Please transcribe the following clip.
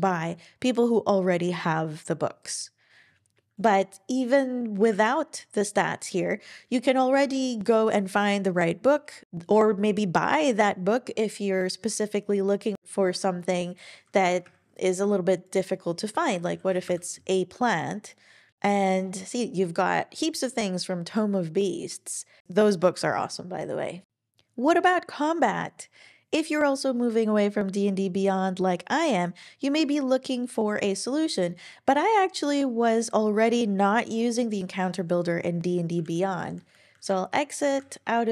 by people who already have the books. But even without the stats here, you can already go and find the right book, or maybe buy that book if you're specifically looking for something that is a little bit difficult to find. Like, what if it's a plant? And see, you've got heaps of things from Tome of Beasts. Those books are awesome, by the way. What about combat? If you're also moving away from D&D Beyond like I am, you may be looking for a solution, but I actually was already not using the encounter builder in D&D Beyond. So I'll exit out of